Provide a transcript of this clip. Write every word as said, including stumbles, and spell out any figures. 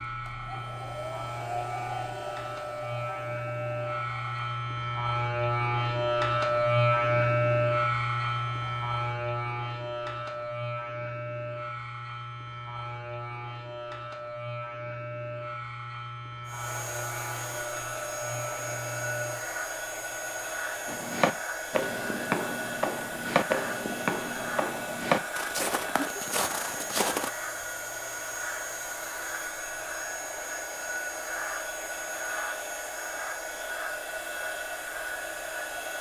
(no speech)